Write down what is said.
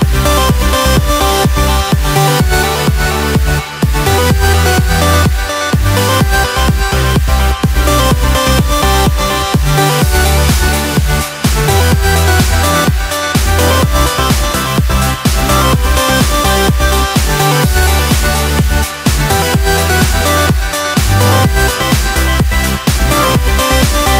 (no speech)